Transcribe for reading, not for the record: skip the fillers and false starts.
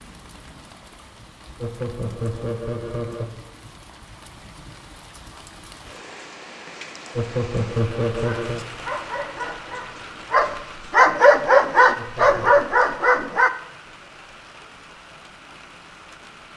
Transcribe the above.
(no speech)